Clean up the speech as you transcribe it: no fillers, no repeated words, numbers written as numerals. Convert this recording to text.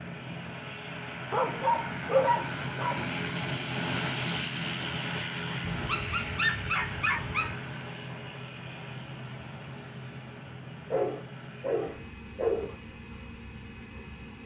(no speech)